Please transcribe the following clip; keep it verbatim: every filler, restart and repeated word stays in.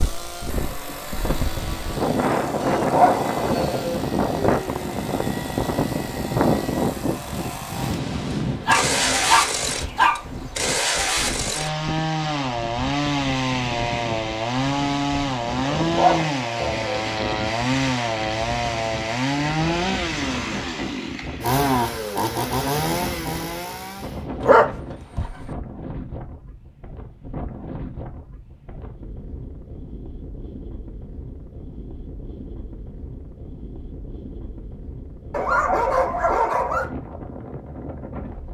(no speech)